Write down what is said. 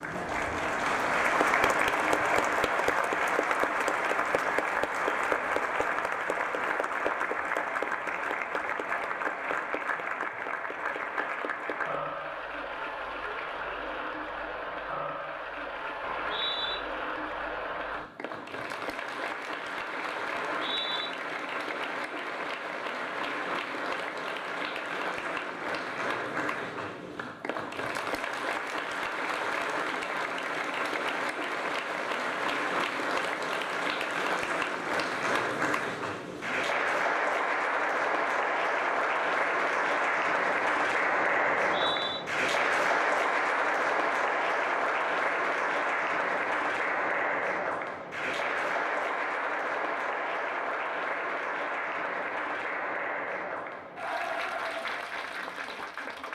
(no speech)